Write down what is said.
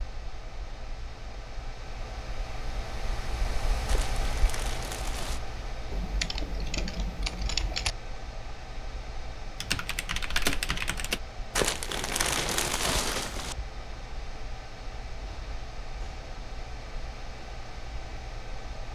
(no speech)